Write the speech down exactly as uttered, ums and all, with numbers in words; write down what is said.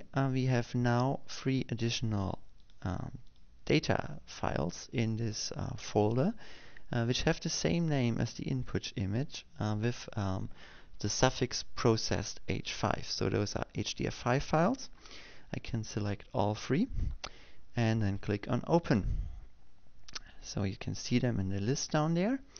uh, we have now three additional um, data files in this uh, folder, uh, which have the same name as the input image uh, with um, the suffix processed H five. So those are H D F five files. I can select all three and then click on open. So you can see them in the list down there.